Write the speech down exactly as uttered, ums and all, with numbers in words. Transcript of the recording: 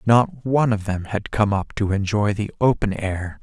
Not one of them had come up to enjoy the open air,